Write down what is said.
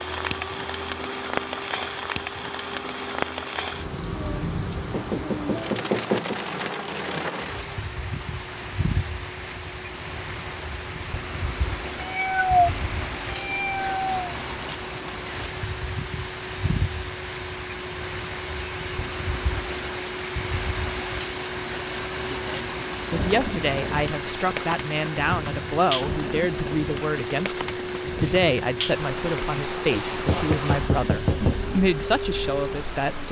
But yesterday I'd have struck that man down at a blow who dared to breathe a word against me. Today I'd set my foot upon his face, as he was my brother. He made such a show of it that,